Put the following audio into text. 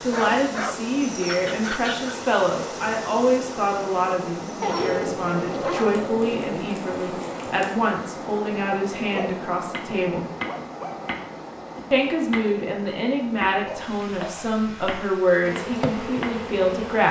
Delighted to see you, dear, and precious fellow. I always thought a lot of you, Pierre responded, joyfully and eagerly, at once holding out his hand across the table. Mashenka's mood and the enigmatic tone of some of her words he completely failed to grasp.